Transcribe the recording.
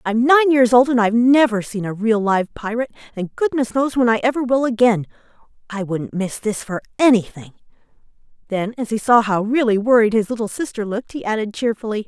I'm 9 years old and I've never seen a real live pirate, and goodness knows when I ever will again. I wouldn't miss this for anything." Then, as he saw how really worried his little sister looked, he added cheerfully,